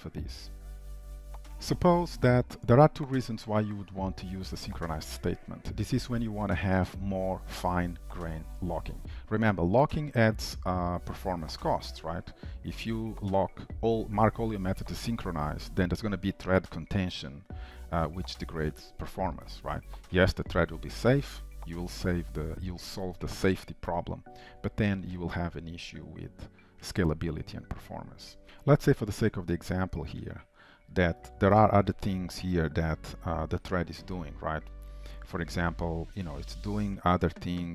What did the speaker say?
for this. Suppose that there are two reasons why you would want to use the synchronized statement. This is when you want to have more fine-grained locking. Remember, locking adds performance costs, right? If you mark all your methods as synchronized, then there's going to be thread contention, which degrades performance, right? Yes, the thread will be safe. You'll solve the safety problem, but then you will have an issue with scalability and performance. Let's say, for the sake of the example here, that there are other things here that the thread is doing, right? For example, it's doing other things